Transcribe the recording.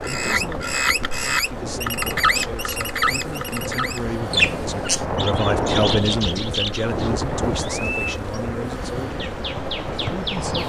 Revive Calvinism and evangelicism to which the Salvation Army owes its origin.